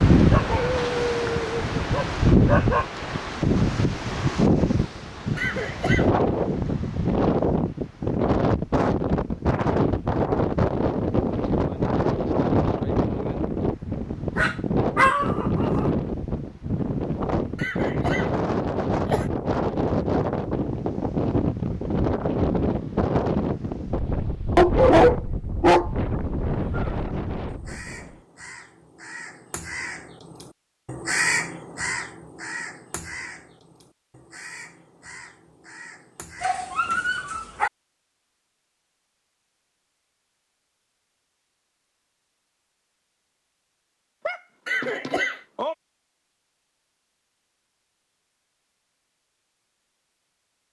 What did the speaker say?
(no speech)